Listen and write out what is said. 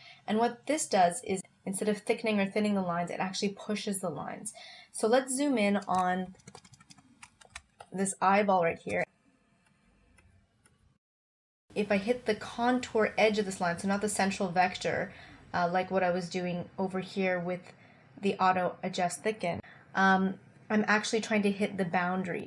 And what this does is, instead of thickening or thinning the lines, it actually pushes the lines. So let's zoom in on this eyeball right here. If I hit the contour edge of this line, so not the central vector, like what I was doing over here with the auto adjust thicken, I'm actually trying to hit the boundary.